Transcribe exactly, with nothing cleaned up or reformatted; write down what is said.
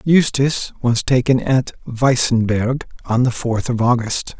Eustace was taken at Weissenberg on the fourth of August.